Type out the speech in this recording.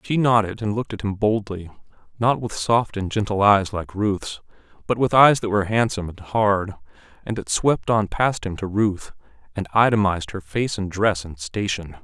He nodded and looked at him boldly, not with soft and gentle eyes like Ruth's, but with eyes that were handsome and hard, and it swept on past him to Ruth, and itemized her face and dress and station.